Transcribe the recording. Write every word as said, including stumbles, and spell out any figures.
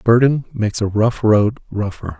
Burden makes a rough road rougher.